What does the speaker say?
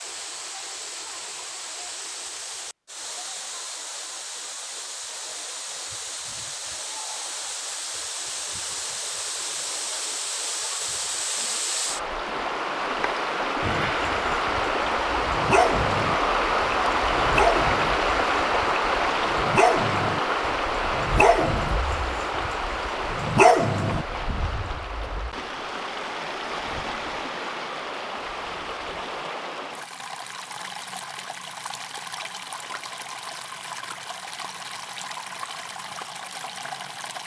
(no speech)